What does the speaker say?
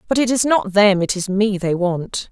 But it is not them, it is me they want.